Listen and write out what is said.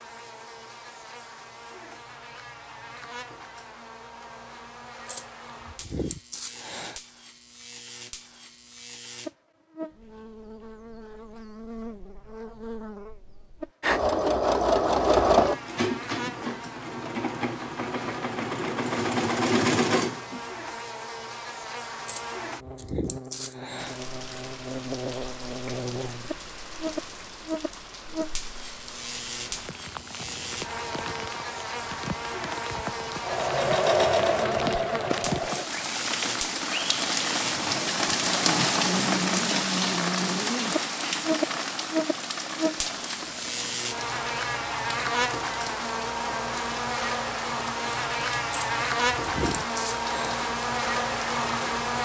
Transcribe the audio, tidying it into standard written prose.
(no speech)